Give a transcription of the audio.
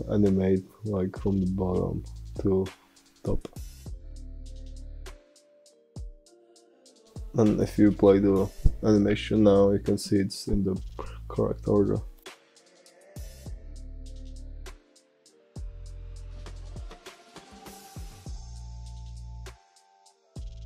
animate like from the bottom to top. And if you play the animation now, you can see it's in the correct order.